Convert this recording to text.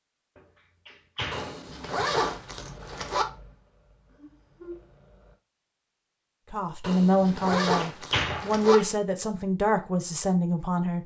coughed in a melancholy way. One would have said that something dark was descending upon her.